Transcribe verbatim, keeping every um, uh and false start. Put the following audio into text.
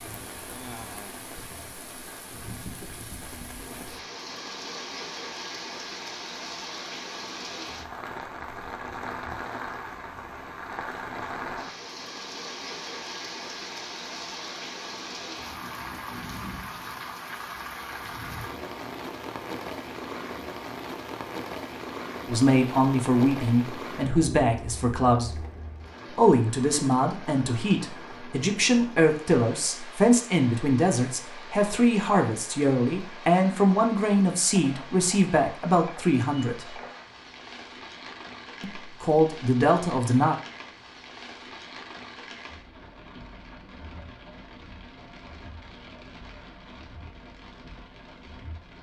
Was made only for weeping and whose back is for clubs. Owing to this mud and to heat, Egyptian earth tillers fenced in between deserts have three harvests yearly and from one grain of seed receive back about three hundred. Called the Delta of the Nile.